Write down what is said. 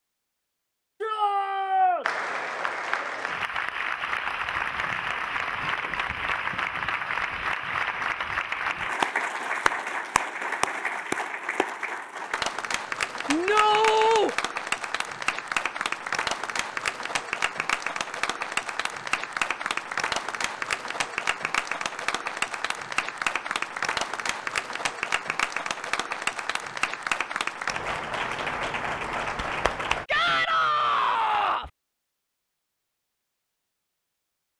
No!